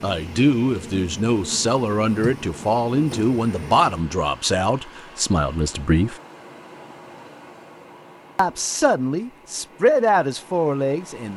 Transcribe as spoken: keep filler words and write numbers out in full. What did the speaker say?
I do if there's no cellar under it to fall into when the bottom drops out, smiled Mister Brief. Up suddenly, spread out his forelegs, and